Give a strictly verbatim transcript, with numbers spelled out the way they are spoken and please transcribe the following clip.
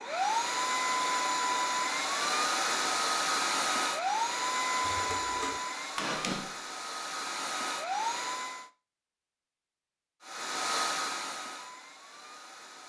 (no speech)